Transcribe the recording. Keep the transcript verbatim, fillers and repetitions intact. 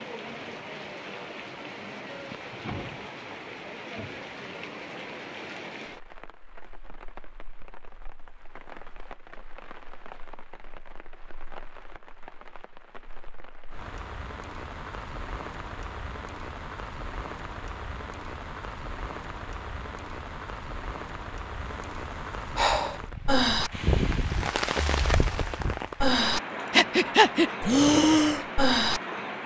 (no speech)